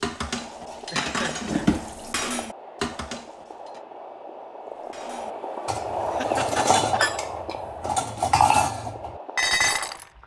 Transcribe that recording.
(no speech)